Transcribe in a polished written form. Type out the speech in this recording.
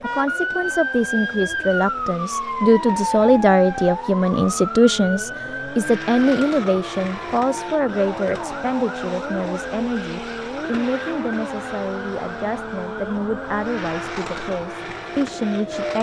A consequence of this increased reluctance, due to the solidarity of human institutions, is that any innovation calls for a greater expenditure of nervous energy in making the necessary readjustment than would otherwise be the case, which